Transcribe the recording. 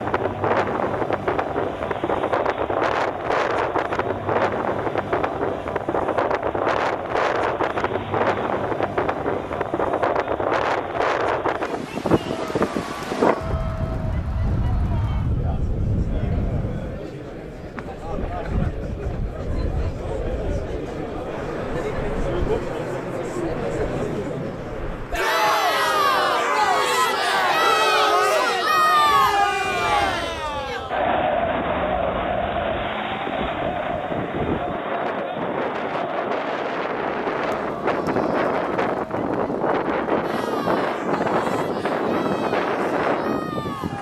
(no speech)